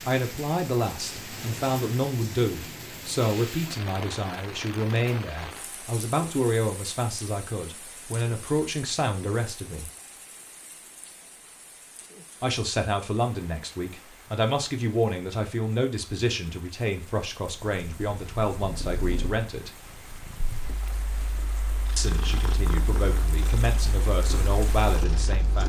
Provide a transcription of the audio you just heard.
I had applied the last and found that none would do, so repeating my desire it should remain there, I was about to hurry home as fast as I could when an approaching sound arrested me. I shall set out for London next week, and I must give you warning that I feel no disposition to retain Thrushcross Grange beyond the 12 months I agree to rent it. Listen, she continued provokingly, commencing a verse of an old ballad in the same fashion.